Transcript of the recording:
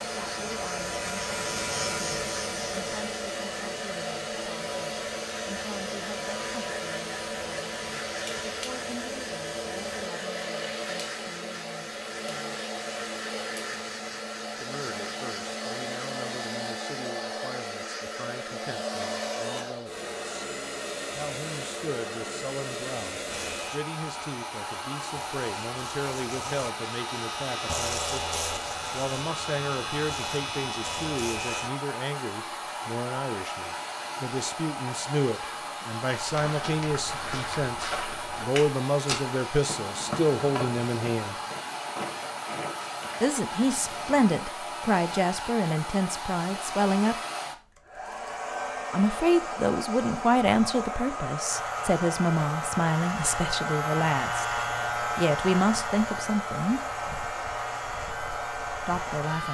With sullen brow, gritting his teeth like a beast of prey momentarily withheld from making attack upon his victim, while the mustanger appeared to take things as coolly as if neither angry nor an Irishman. The disputants knew it, and by simultaneous consent lowered the muzzles of their pistols, still holding them in hand. "Isn't he splendid?" cried Jasper in intense pride, swelling up. "I'm afraid those wouldn't quite answer the purpose," said his mamma, smiling, especially the last. "Yet we must think of something." Dr. laughing.